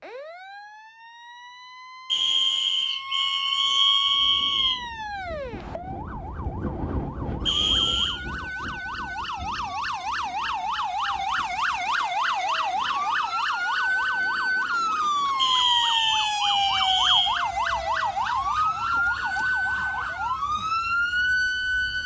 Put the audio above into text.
(no speech)